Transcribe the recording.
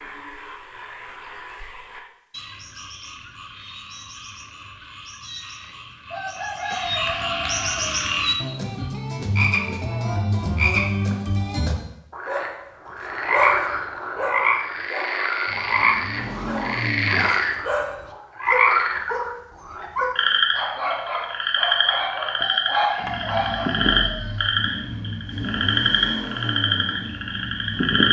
(no speech)